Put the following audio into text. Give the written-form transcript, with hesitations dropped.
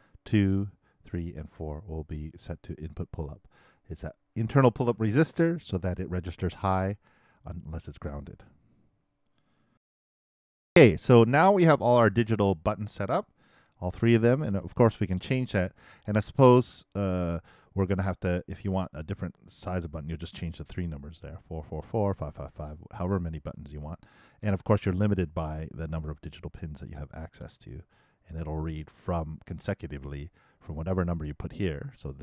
2, 3, and 4 will be set to input pull-up. It's that internal pull-up resistor so that it registers high unless it's grounded. Okay, so now we have all our digital buttons set up, all 3 of them, and of course we can change that. And I suppose we're going to have to, if you want a different size of button, you'll just change the 3 numbers there, 444, 555, however many buttons you want. And of course you're limited by the number of digital pins that you have access to, and it'll read from consecutively from whatever number you put here. So